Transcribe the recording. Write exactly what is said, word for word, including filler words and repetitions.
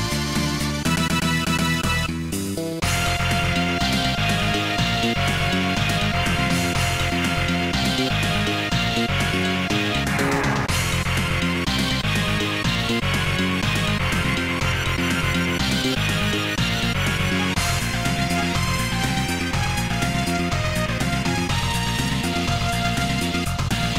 (no speech)